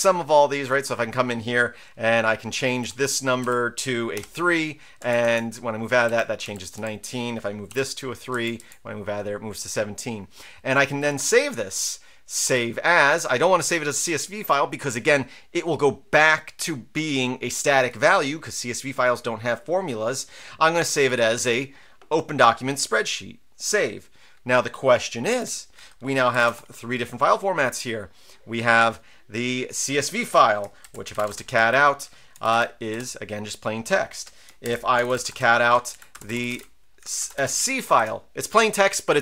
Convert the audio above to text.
sum of all these, right? So if I can come in here and I can change this number to a 3, and when I move out of that, that changes to 19. If I move this to a 3, when I move out of there, it moves to 17. And I can then save this. Save as. I don't want to save it as a CSV file because, again, it will go back to being a static value because CSV files don't have formulas. I'm going to save it as a open document spreadsheet. Save. Now the question is, we now have 3 different file formats here. We have the CSV file, which if I was to cat out, is, again, just plain text. If I was to cat out the SC file, it's plain text, but